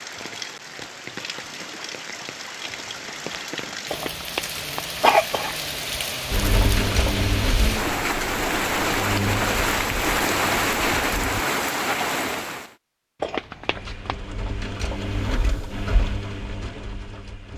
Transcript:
(no speech)